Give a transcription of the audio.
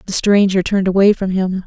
The stranger turned away from him.